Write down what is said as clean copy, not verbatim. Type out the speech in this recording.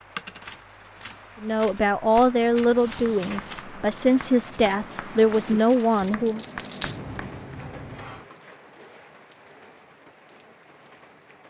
know about all their little doings, but since his death there was no one who